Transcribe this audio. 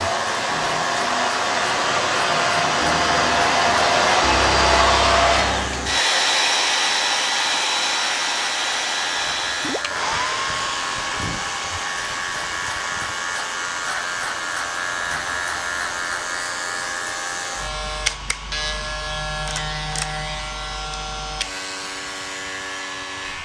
(no speech)